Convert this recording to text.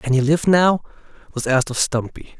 En je lift now was asked of Stumpy.